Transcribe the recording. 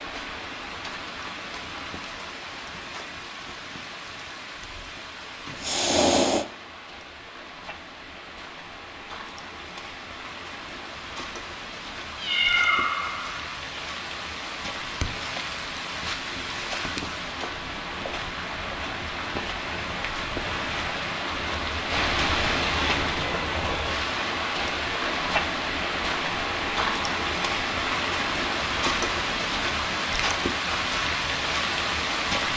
(no speech)